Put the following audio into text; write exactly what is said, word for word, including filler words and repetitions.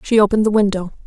She opened the window.